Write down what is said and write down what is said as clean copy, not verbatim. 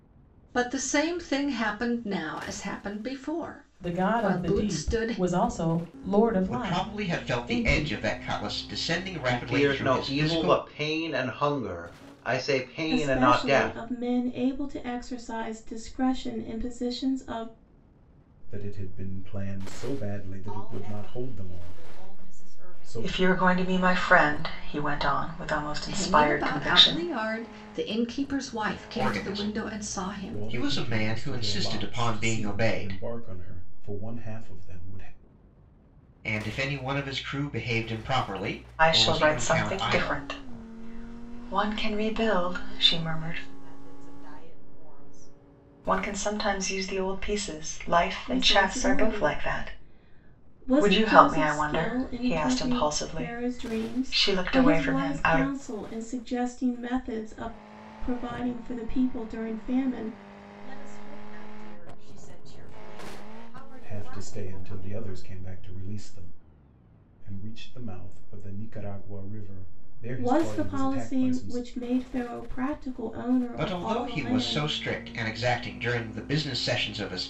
But the same thing happened now as happened before. The god of the deep was also Lord of Life. Would probably have felt the edge of that cutlass descending rapidly through no evil but pain and hunger. I say pain and not death. Of men able to exercise discretion in positions of... That it had been planned so badly that it would not hold them all. So if you're going to be my friend, he went on with almost inspired conviction. Out in the yard, the innkeeper's wife came to the window and saw him. He was a man who insisted upon being obeyed. Embark on her, for one half of them would have. And if any one of his crew behaved improperly, I shall write something different. One can rebuild, she murmured. One can sometimes use the old pieces. Life and chess are both like that. Would you help me, I wonder? He asked impulsively. She looked away from him out of counsel in suggesting methods of providing for the people during famine. She said cheerfully. Have to stay until the others came back to release them and reached the mouth of the Nicaragua River. Was the policy which made Pharaoh practical owner of all the land. But although he was so strict and exacting during the business sessions of his